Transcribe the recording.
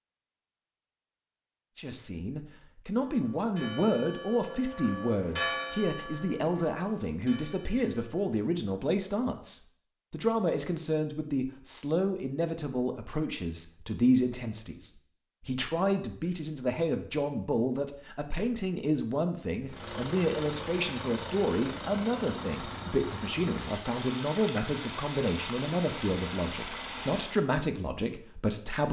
Picture scene cannot be 1 word or 50 words. Here is the elder Alving who disappears before the original play starts. The drama is concerned with the slow, inevitable approaches to these intensities. He tried to beat it into the head of John Bull that a painting is one thing, a mere illustration for a story another thing. Bits of machinery are found in novel methods of combination in another field of logic. Not dramatic logic, but tableau